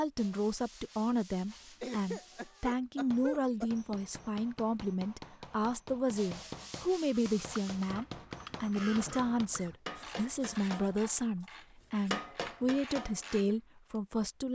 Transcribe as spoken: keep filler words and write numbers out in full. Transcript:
Sultan rose up to honor them, and, thanking Nur al Din for his fine compliment, asked the Wazir, "Who may be this young man?" And the minister answered, "This is my brother's son," and related his tale from first to